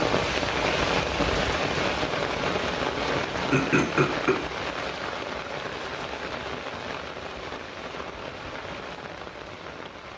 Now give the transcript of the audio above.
(no speech)